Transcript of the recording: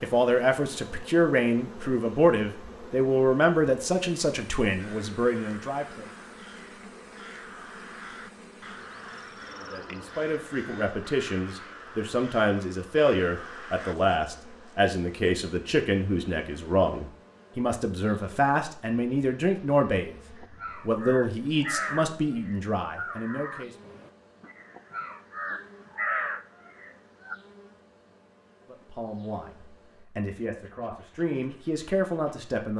If all their efforts to procure rain prove abortive, they will remember that such and such a twin was buried in a dry place. That in spite of frequent repetitions, there sometimes is a failure at the last, as in the case of the chicken whose neck is wrung. He must observe a fast and may neither drink nor bathe. What little he eats must be eaten dry, and in no case... but palm wine. And if he has to cross a stream, he is careful not to step in the